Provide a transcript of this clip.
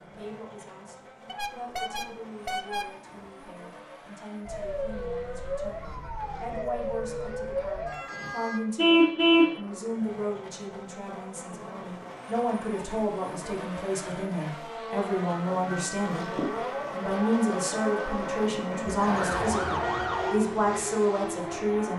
Gabriel is asked, "Left the table with the water to hair, intending to clean it on his return." Had the white horse put to the cart, climbed into it, and resumed the road which he had been traveling since morning. No one could have told what was taking place within him. Everyone will understand it. And by means of a sort of penetration which was almost physical, these black silhouettes of trees and